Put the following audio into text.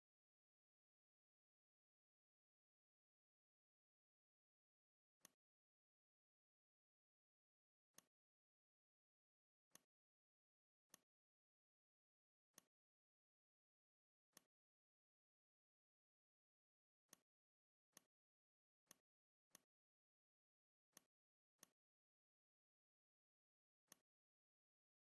(no speech)